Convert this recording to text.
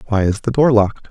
Why is the door locked?